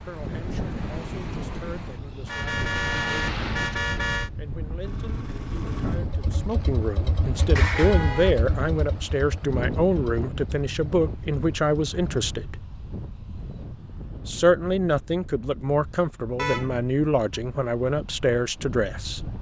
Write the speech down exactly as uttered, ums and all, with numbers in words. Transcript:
Colonel Hampshire also just heard that he was and when Linton he retired to the smoking room, instead of going there, I went upstairs to my own room to finish a book in which I was interested. Certainly nothing could look more comfortable than my new lodging when I went upstairs to dress.